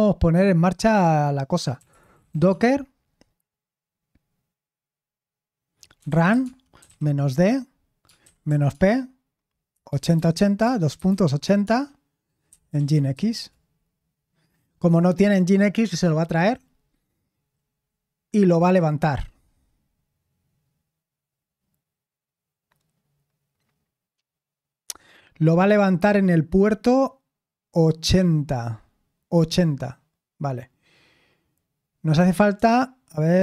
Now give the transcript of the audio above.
poner en marcha la cosa. Docker run -d -p 8080 2.80 en Nginx. Como no tiene Nginx, se lo va a traer y lo va a levantar. Lo va a levantar en el puerto 80. Vale. Nos hace falta, a ver,